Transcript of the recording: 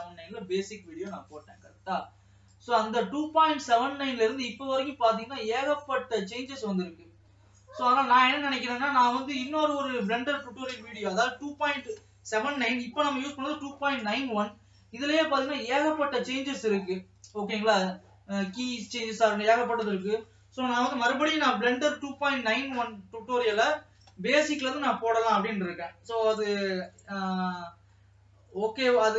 2.79 ல பேசிக் வீடியோ நான் போட்டேன் கரெக்ட்டா சோ அந்த 2.79 ல இருந்து இப்போ வரைக்கும் பாத்தீங்கன்னா ஏகப்பட்ட சேஞ்சஸ் வந்திருக்கு சோ அதனால நான் என்ன நினைக்கிறேன்னா நான் வந்து இன்னொரு ஒரு Blender டியூட்டோரியல் வீடியோ அதாவது 2.79 இப்போ நம்ம யூஸ் பண்றது 2.91 இதுலயே பாத்தீங்கன்னா ஏகப்பட்ட சேஞ்சஸ் இருக்கு ஓகேங்களா கீஸ் சேஞ்சஸ் ஏகப்பட்டது இருக்கு சோ நான் வந்து மறுபடியும் நான் Blender 2.91 டியூட்டோரியலை பேசிக்ல இருந்து நான் போடலாம் அப்படினு இருக்கேன் சோ அது ஓகே அது